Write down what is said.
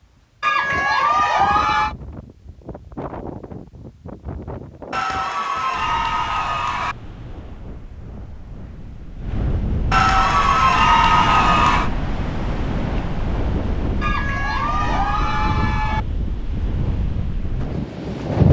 (no speech)